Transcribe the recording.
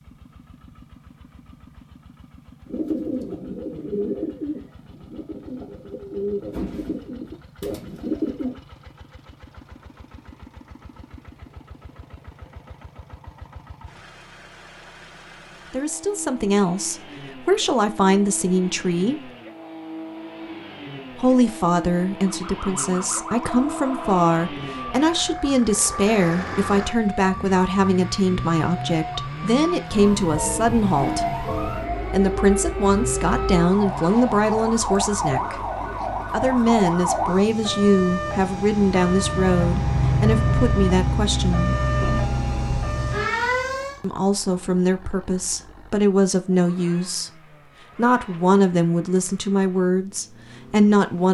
There is still something else. Where shall I find the singing tree? Holy Father, answered the princess, I come from far, and I should be in despair if I turned back without having attained my object. Then it came to a sudden halt, and the prince at once got down and flung the bridle on his horse's neck. Other men as brave as you have ridden down this road and have put me that question. Also from their purpose, but it was of no use. Not one of them would listen to my words, and not one